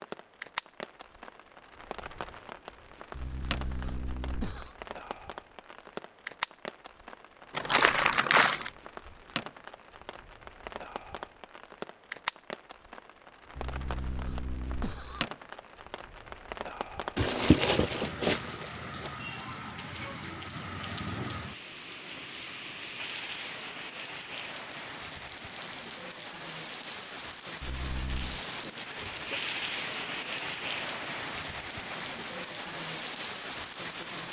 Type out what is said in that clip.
(no speech)